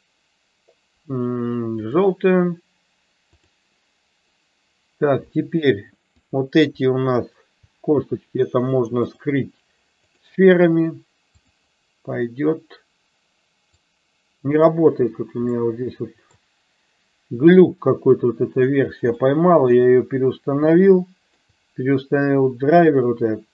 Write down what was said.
желтым. Так, теперь вот эти у нас косточки, это можно скрыть сферами. Пойдет. Не работает, как у меня вот здесь вот глюк какой-то, вот эта версия поймала, я ее переустановил драйвер вот этот.